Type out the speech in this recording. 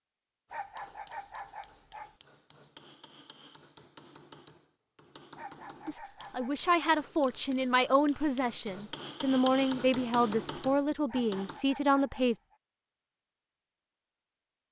I wish I had a fortune in my own possession. In the morning they beheld this poor little being seated on the pavement.